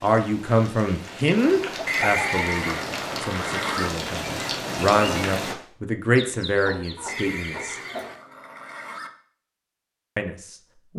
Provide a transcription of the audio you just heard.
Are you come from him? Asked the lady, rising up with a great severity and stateliness. Highness,